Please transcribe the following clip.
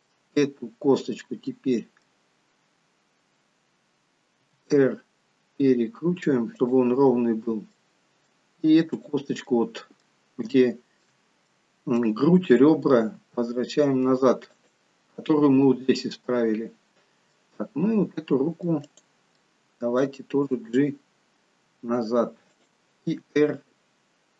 Эту косточку теперь R перекручиваем, чтобы он ровный был. И эту косточку, вот где грудь и ребра, возвращаем назад, которую мы вот здесь исправили. Так, ну и вот эту руку давайте тоже G назад. И R